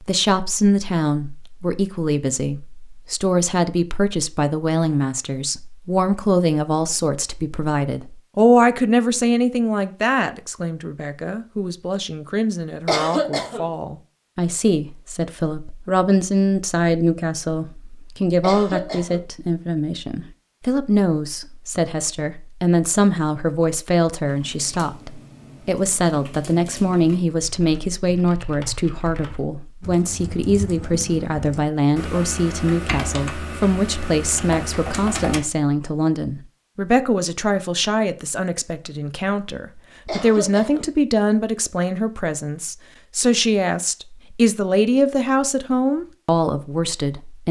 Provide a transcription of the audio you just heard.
The shops in the town were equally busy. Stores had to be purchased by the whaling masters, warm clothing of all sorts to be provided. "Oh, I could never say anything like that," exclaimed Rebecca, who was blushing crimson at her awkward fall. "I see," said Philip. "Robinson side Newcastle can give all requisite information." "Philip knows," said Hester, and then somehow her voice failed her and she stopped. It was settled that the next morning he was to make his way northwards to Hartlepool, whence he could easily proceed either by land or sea to Newcastle, from which place smacks were constantly sailing to London. Rebecca was a trifle shy at this unexpected encounter, but there was nothing to be done but explain her presence, so she asked, "Is the lady of the house at home?" "All of Worsted."